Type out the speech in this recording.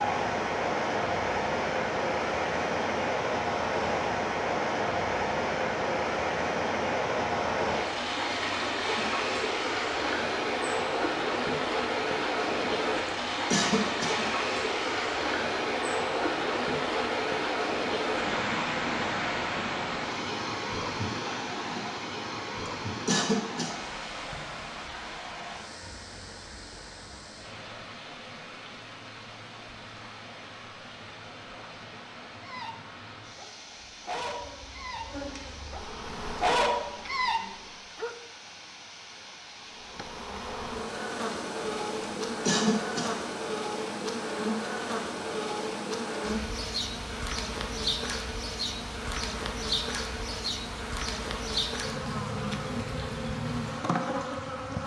(no speech)